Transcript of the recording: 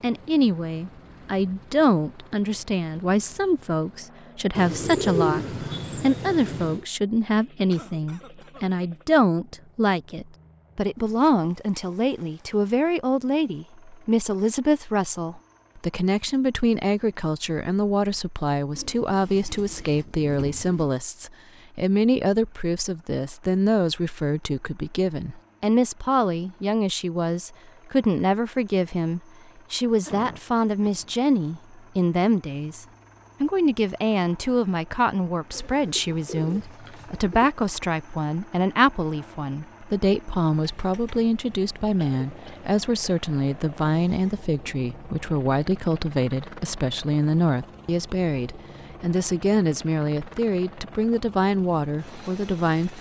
And anyway, I don't understand why some folks should have such a lot and other folks shouldn't have anything. And I don't like it." But it belonged until lately to a very old lady, Miss Elizabeth Russell. The connection between agriculture and the water supply was too obvious to escape the early symbolists, and many other proofs of this than those referred to could be given. And Miss Polly, young as she was, couldn't never forgive him. She was that fond of Miss Jenny in them days. "I'm going to give Anne 2 of my cotton warp spreads," she resumed, "a tobacco stripe one and an apple leaf one." The date palm was probably introduced by man, as were certainly the vine and the fig tree, which were widely cultivated, especially in the north. He is buried, and this again is merely a theory to bring the divine water or the divine